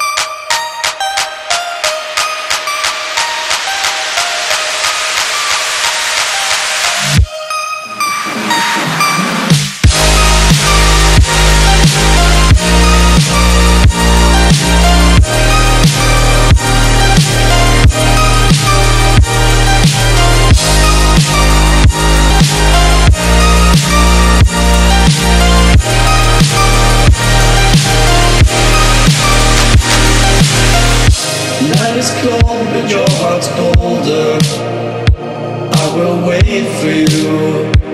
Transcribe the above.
Cold, but your heart's colder. I will wait for you.